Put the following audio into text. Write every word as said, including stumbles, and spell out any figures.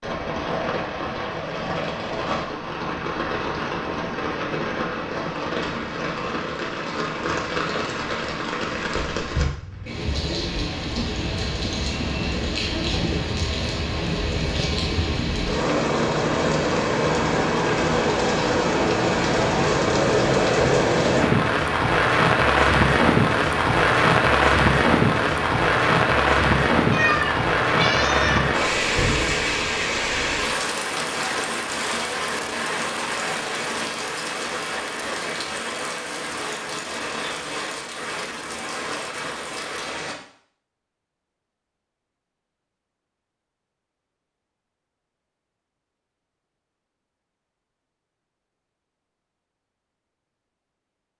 (no speech)